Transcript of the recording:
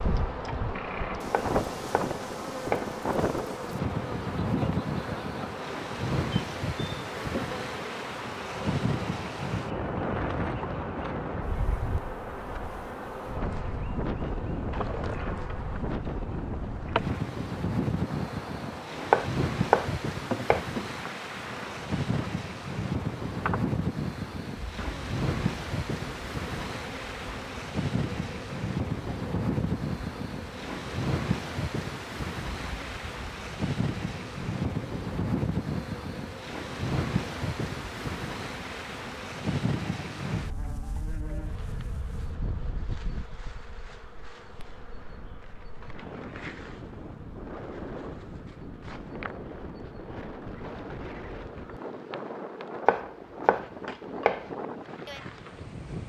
(no speech)